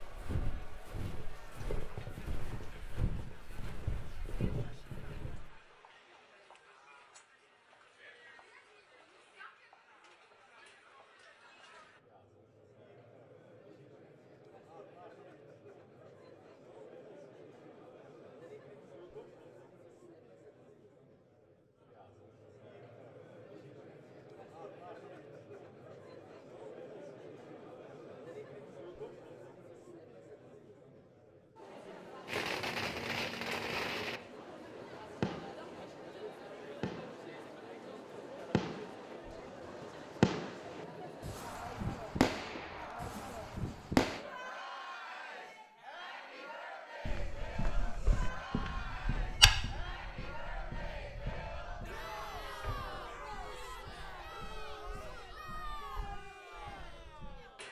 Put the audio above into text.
(no speech)